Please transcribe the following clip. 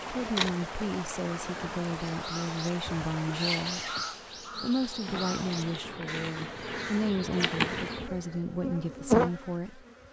Kobulonpi says he could bring about the reservation by war. But most of the white men wished for war, and they was angry because the president wouldn't give the sign for it.